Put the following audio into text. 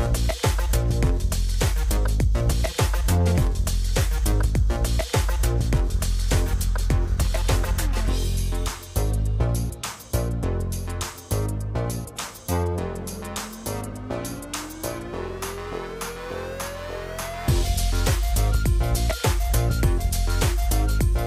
(no speech)